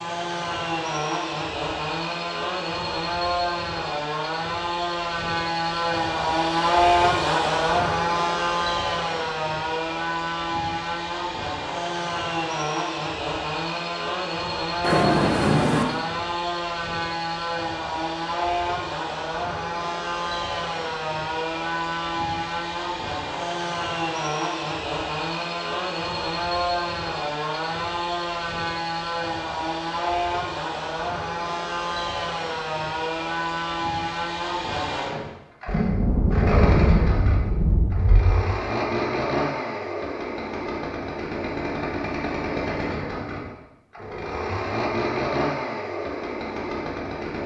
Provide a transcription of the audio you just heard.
(no speech)